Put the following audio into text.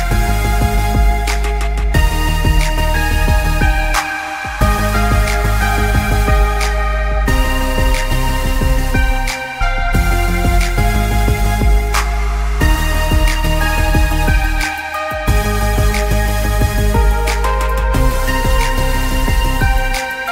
(no speech)